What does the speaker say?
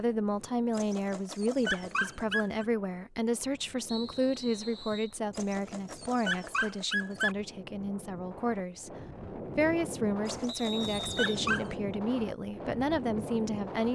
Whether the multimillionaire was really dead was prevalent everywhere, and a search for some clue to his reported South American exploring expedition was undertaken in several quarters. Various rumors concerning the expedition appeared immediately, but none of them seemed to have any